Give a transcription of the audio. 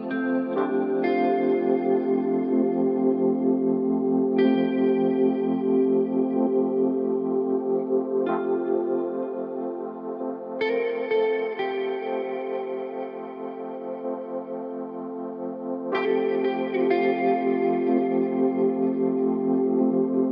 (no speech)